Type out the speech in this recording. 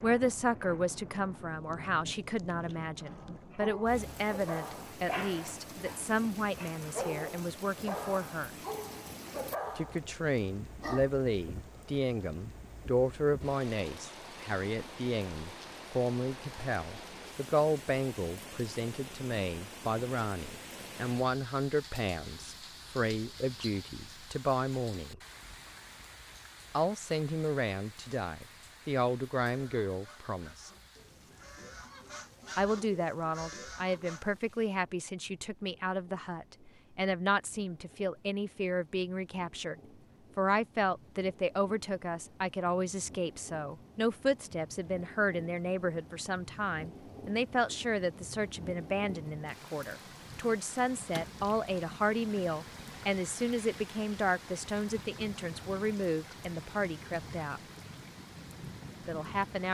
Where the succor was to come from or how, she could not imagine. But it was evident, at least, that some white man was here and was working for her. To Katrine Leveille D'Enghien, daughter of my niece, Harriet D'Enghien, formerly Capel, the gold bangle presented to me by the Rani, and £100 free of duties to buy mourning. I'll send him around today, the older Graham girl promised. I will do that, Ronald. I have been perfectly happy since you took me out of the hut, and have not seemed to feel any fear of being recaptured, for I felt that if they overtook us, I could always escape so. No footsteps had been heard in their neighborhood for some time, and they felt sure that the search had been abandoned in that quarter. Towards sunset, all ate a hearty meal, and as soon as it became dark, the stones at the entrance were removed, and the party crept out. Little half an hour